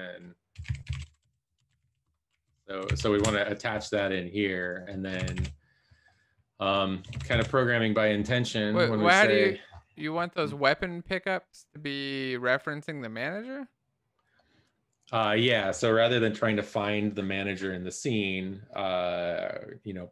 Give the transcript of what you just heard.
And so we want to attach that in here, and then kind of programming by intention. Wait, when we say, do you want those weapon pickups to be referencing the manager? Yeah, so rather than trying to find the manager in the scene, you know,